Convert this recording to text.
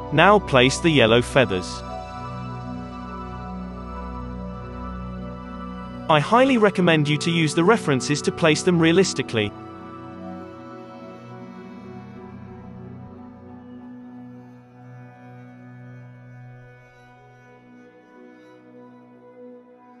Now place the yellow feathers. I highly recommend you to use the references to place them realistically.